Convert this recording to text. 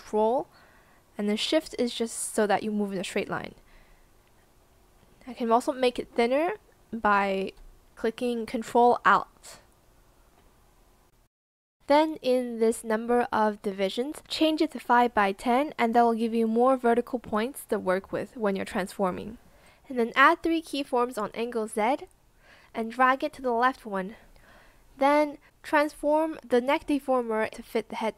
scroll, and the shift is just so that you move in a straight line. I can also make it thinner by clicking Ctrl-Alt. Then in this number of divisions, change it to 5 by 10, and that will give you more vertical points to work with when you're transforming. And then add 3 keyforms on angle Z and drag it to the left one. Then transform the neck deformer to fit the head